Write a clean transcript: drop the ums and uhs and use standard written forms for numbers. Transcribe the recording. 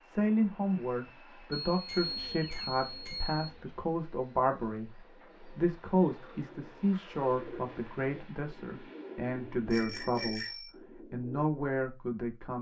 Sailing homeward, the doctor's ship had passed the coast of Barbary. This coast is the seashore of the great desert end to their troubles, and nowhere could they come